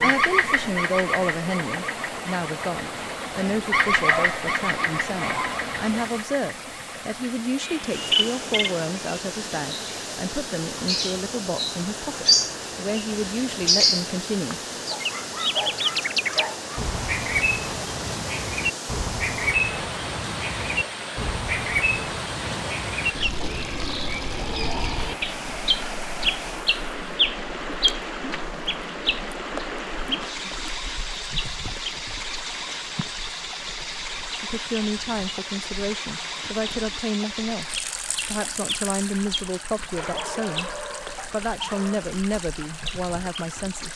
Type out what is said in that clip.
I have been fishing with old Oliver Henry, now gone, a noted fisher both for trout and salmon, and have observed that he would usually take 3 or 4 worms out of his bag and put them into a little box in his pocket, where he would usually let them continue. Procure me time for consideration, if I could obtain nothing else. Perhaps not till I am the miserable property of that sowing, but that shall never, never be while I have my senses.